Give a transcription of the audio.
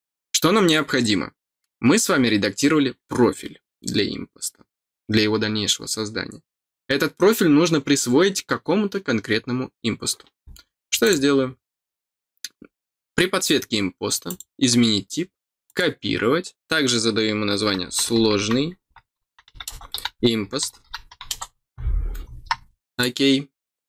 Что нам необходимо? Мы с вами редактировали профиль для импоста, для его дальнейшего создания. Этот профиль нужно присвоить к какому-то конкретному импосту. Что я сделаю? При подсветке импоста изменить тип, копировать. Также задаю ему название сложный импост. Окей.